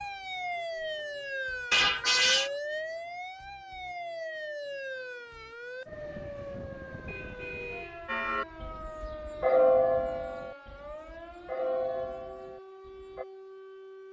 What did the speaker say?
(no speech)